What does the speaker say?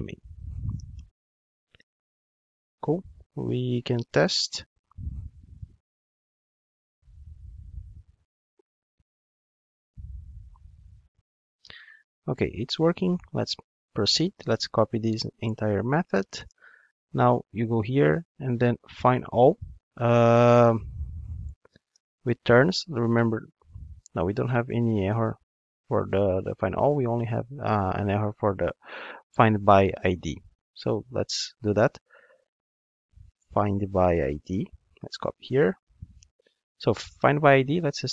me. Cool. We can test. Okay, it's working. Let's proceed. Let's copy this entire method. Now you go here and then find all returns. Remember, now we don't have any error for the find all. We only have an error for the find by ID. So let's do that. Find by ID. Let's copy here. So find by ID. Let's just